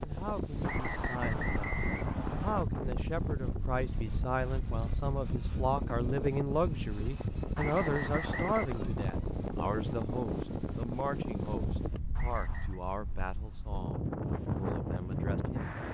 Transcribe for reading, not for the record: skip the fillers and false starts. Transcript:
How can you be silent? How can the shepherd of Christ be silent while some of his flock are living in luxury and others are starving to death? Ours the host, the marching host, hark to our battle song. All of them addressed him.